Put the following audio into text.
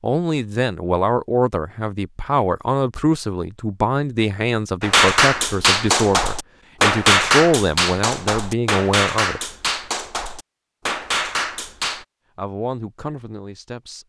Only then will our order have the power unobtrusively to bind the hands of the protectors of disorder, and to control them without their being aware of it. Of one who confidently steps